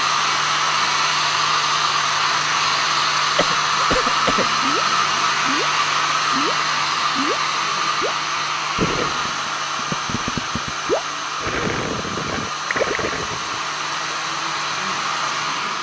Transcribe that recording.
(no speech)